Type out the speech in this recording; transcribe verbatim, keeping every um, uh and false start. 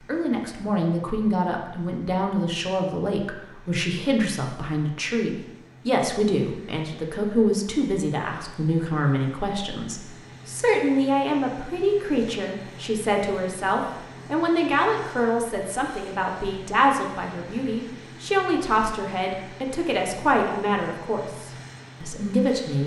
Early next morning, the queen got up and went down to the shore of the lake, where she hid herself behind a tree. "Yes, we do," answered the cook, who was too busy to ask the newcomer many questions. "Certainly I am a pretty creature," she said to herself, and when the gallant colonel said something about being dazzled by her beauty, she only tossed her head and took it as quite a matter of course. "And give it to me